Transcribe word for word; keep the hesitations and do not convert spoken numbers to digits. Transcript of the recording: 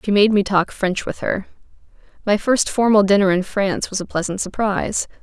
She made me talk French with her. My first formal dinner in France was a pleasant surprise.